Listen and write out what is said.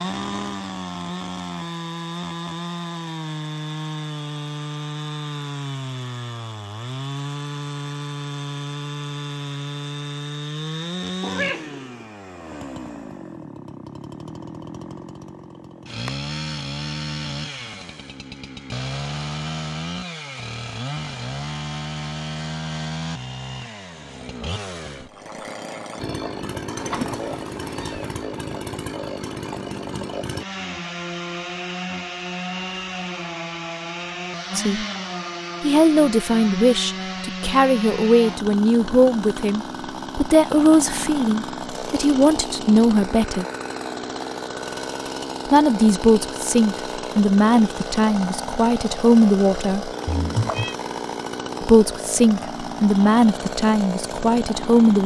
He held no defined wish to carry her away to a new home with him, but there arose a feeling that he wanted to know her better. None of these boats would sink, and the man of the time was quite at home in the water. The boats would sink, and the man of the time was quite at home in the